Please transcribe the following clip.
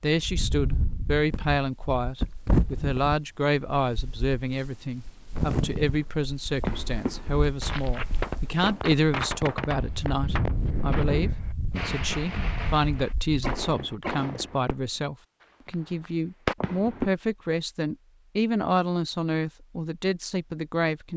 There she stood, very pale and quiet, with her large grave eyes observing everything, up to every present circumstance, however small. "We can't either of us talk about it to-night, I believe," said she, finding that tears and sobs would come in spite of herself. "Can give you more perfect rest than even idleness on earth, or the dead sleep of the grave can